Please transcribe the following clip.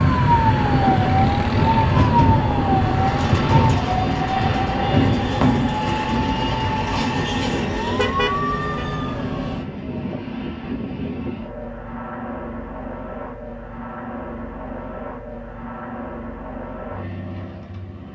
(no speech)